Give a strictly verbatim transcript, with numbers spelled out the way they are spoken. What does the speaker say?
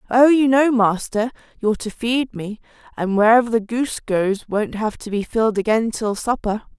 Oh, you know, master, you're to feed me, and wherever the goose goes won't have to be filled again till supper.